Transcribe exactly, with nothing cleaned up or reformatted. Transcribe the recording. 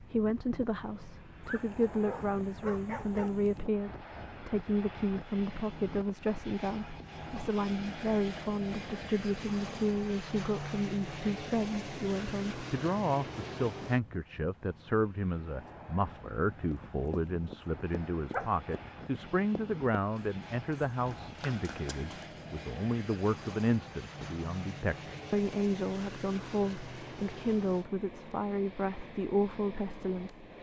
He went into the house, took a good look round his room, and then reappeared, taking the key from the pocket of his dressing gown. "Mister Lyne is very fond of distributing the curios he brought from the East to his friends," he went on. To draw off the silk handkerchief that served him as a muffler, to fold it and slip it into his pocket, to spring to the ground and enter the house indicated, was only the work of an instant for the young detective. The glowing angel had gone forth and kindled with its fiery breath the awful pestilence.